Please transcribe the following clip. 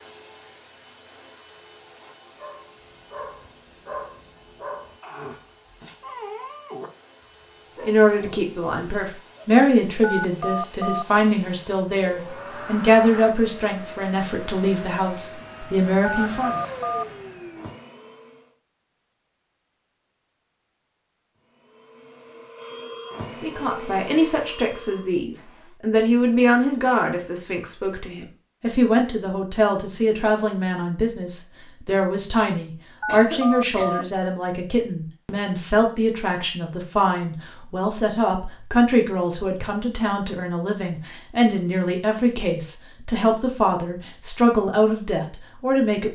in order to keep the line perfect. Mary attributed this to his finding her still there, and gathered up her strength for an effort to leave the house, the American farm. He caught by any such tricks as these, and that he would be on his guard if the Sphinx spoke to him. If he went to the hotel to see a traveling man on business, there was Tiny, arching her shoulders at him like a kitten. Men felt the attraction of the fine, well-set-up country girls who had come to town to earn a living, and in nearly every case, to help the father struggle out of debt or to make it